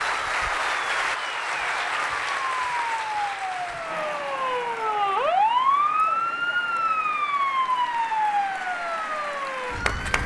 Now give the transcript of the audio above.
(no speech)